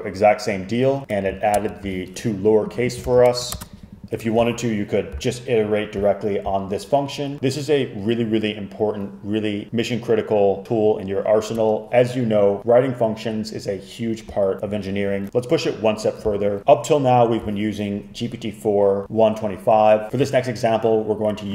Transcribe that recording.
exact same deal, and it added the 2 lowercase for us. If you wanted to, you could just iterate directly on this function. This is a really, really important, really mission critical tool in your arsenal. As you know, writing functions is a huge part of engineering. Let's push it one step further. Up till now, we've been using GPT-4 125. For this next example, we're going to